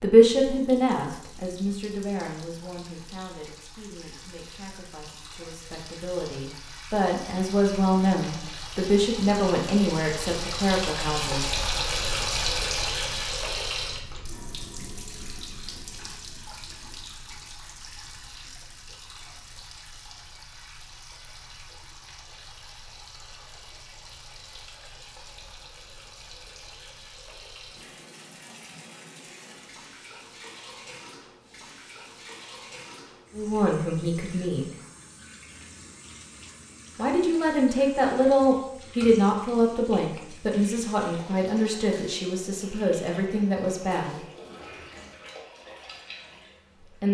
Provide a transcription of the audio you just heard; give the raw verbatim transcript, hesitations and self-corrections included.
The bishop had been asked, as Mister de Baron was one who found it expedient to make sacrifices to respectability, but, as was well known, the bishop never went anywhere except to clerical houses. One whom he could meet. Why did you let him take that little... He did not fill up the blank, but Missus Houghton quite understood that she was to suppose everything that was bad.